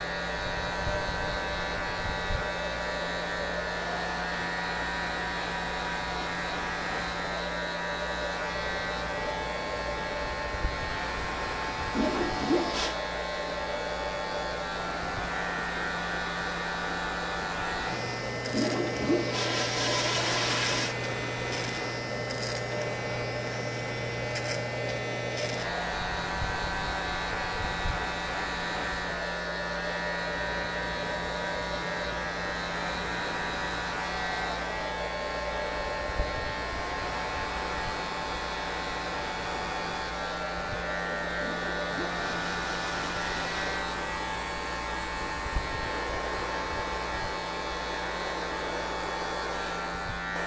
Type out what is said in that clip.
(no speech)